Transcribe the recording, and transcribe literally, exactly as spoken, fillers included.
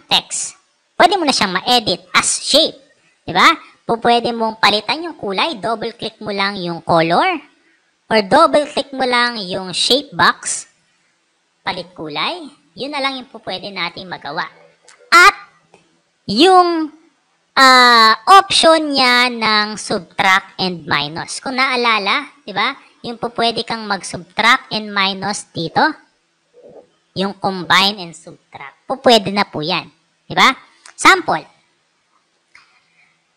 text. Pwede mo na siyang ma-edit as shape. Diba? Pwede mong palitan yung kulay. Double-click mo lang yung color. Or double-click mo lang yung shape box. Palit kulay. Yun na lang yung pwede natin magawa. At yung uh, option niya ng subtract and minus. Kung naalala, diba? Yung pwede kang mag-subtract and minus dito. Yung combine and subtract. Pwede na po yan. Diba? Sample.